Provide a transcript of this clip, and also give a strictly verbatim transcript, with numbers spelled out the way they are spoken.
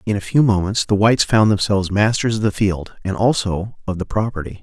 In a few moments, the whites found themselves masters of the field and also of the property.